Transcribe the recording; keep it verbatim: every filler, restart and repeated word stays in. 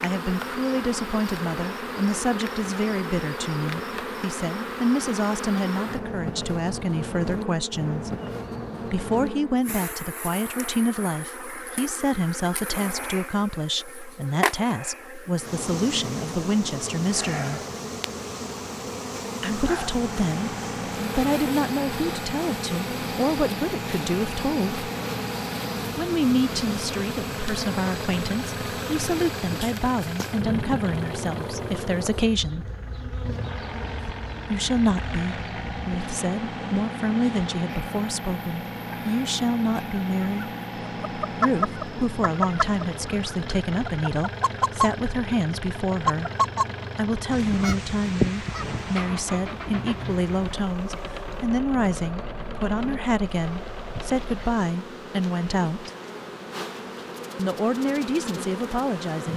"I have been cruelly disappointed, Mother, and the subject is very bitter to me," he said, and Missus Austen had not the courage to ask any further questions. Before he went back to the quiet routine of life, he set himself a task to accomplish, and that task was the solution of the Winchester mystery. "I would have told them, but I did not know who to tell it to, or what good it could do if told. When we meet in the street a person of our acquaintance, we salute them by bowing and uncovering ourselves, if there is occasion." "You shall not be," Ruth said, more firmly than she had before spoken. "You shall not be, Mary." Ruth, who for a long time had scarcely taken up a needle, sat with her hands before her. "I will tell you another time, Ruth," Mary said, in equally low tones, and then rising, put on her hat again, said goodbye, and went out. The ordinary decency of apologizing